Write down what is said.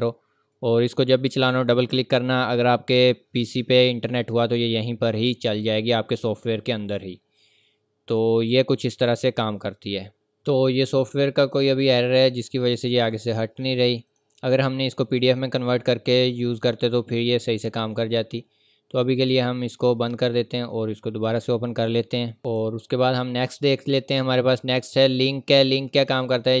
हो। और इसको जब भी चलाना हो डबल क्लिक करना, अगर आपके पीसी पे इंटरनेट हुआ तो ये यहीं पर ही चल जाएगी आपके सॉफ्टवेयर के अंदर ही। तो ये कुछ इस तरह से काम करती है। तो ये सॉफ्टवेयर का कोई अभी एरर है जिसकी वजह से ये आगे से हट नहीं रही। अगर हमने इसको PDF में कन्वर्ट करके यूज़ करते तो फिर ये सही से काम कर जाती। तो अभी के लिए हम इसको बंद कर देते हैं और इसको दोबारा से ओपन कर लेते हैं। और उसके बाद हम नेक्स्ट देख लेते हैं। हमारे पास नेक्स्ट है लिंक है। लिंक क्या काम करता है